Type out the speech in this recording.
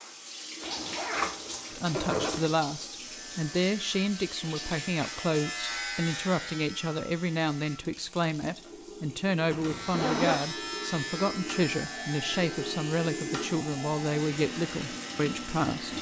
untouched to the last, and there she and Dixon were packing up clothes and interrupting each other every now and then to exclaim at, and turn over with fond regard, some forgotten treasure in the shape of some relic of the children while they were yet little. The voyage passed.